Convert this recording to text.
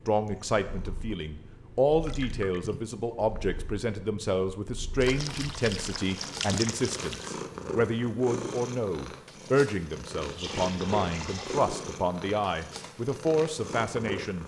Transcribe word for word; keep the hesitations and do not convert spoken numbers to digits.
strong excitement of feeling. All the details of visible objects presented themselves with a strange intensity and insistence, whether you would or no, urging themselves upon the mind and thrust upon the eye with a force of fascination